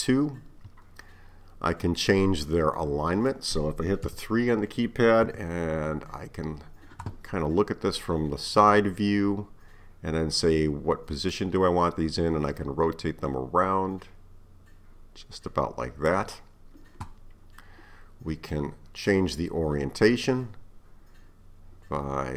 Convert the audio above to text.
2. I can change their alignment. So if I hit the 3 on the keypad, and I can kind of look at this from the side view and then say what position do I want these in, and I can rotate them around just about like that. We can change the orientation by